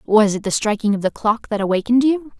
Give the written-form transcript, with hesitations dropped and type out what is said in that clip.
Was it the striking of the clock that awakened you?